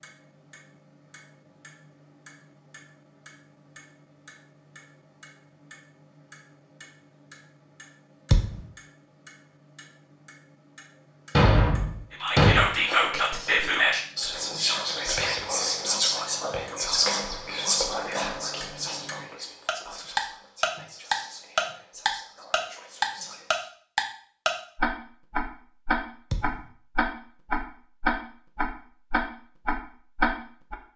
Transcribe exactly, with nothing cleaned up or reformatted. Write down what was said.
If I can only hold up the flesh.